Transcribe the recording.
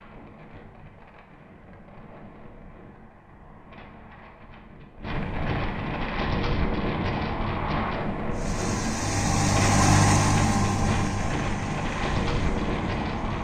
(no speech)